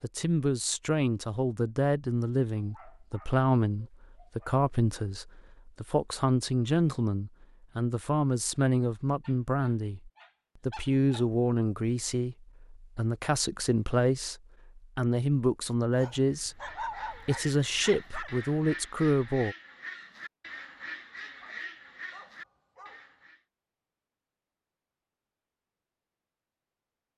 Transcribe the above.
The timbers strain to hold the dead and the living, the ploughmen, the carpenters, the fox-hunting gentlemen, and the farmers smelling of mutton brandy. The pews are worn and greasy, and the cassocks in place, and the hymn books on the ledges. It is a ship with all its crew aboard.